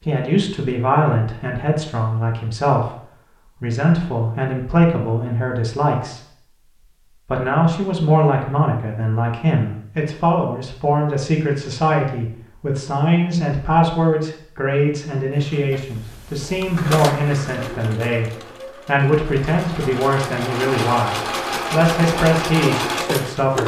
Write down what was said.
He had used to be violent and headstrong like himself, resentful and implacable in her dislikes. But now she was more like Monica than like him. Its followers formed a secret society with signs and passwords, grades and initiations to seem more innocent than they, and would pretend to be worse than he really was, lest his prestige should suffer.